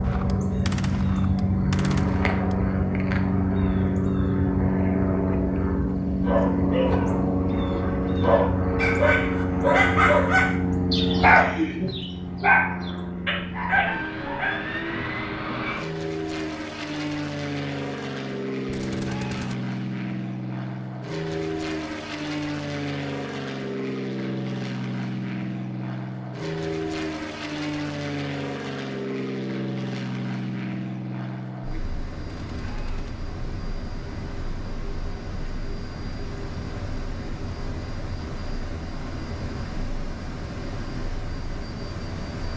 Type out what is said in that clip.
(no speech)